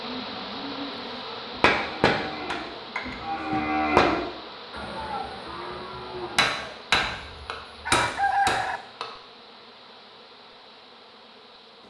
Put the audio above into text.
(no speech)